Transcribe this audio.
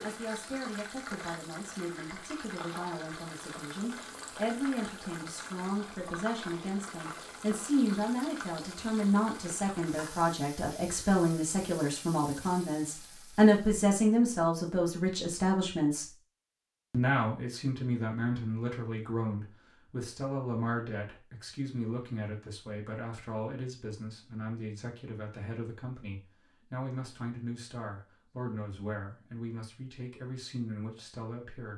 As the austerity affected by the months made them particularly violent on this occasion, Edwin entertained a strong prepossession against them, and seemed on that account determined not to second their project of expelling the seculars from all the convents, and of possessing themselves of those rich establishments. Now it seemed to me that Manton literally groaned. With Stella Lamar dead, excuse me looking at it this way, but after all, it is business, and I'm the executive at the head of the company. Now we must find a new star, Lord knows where, and we must retake every scene in which Stella appeared.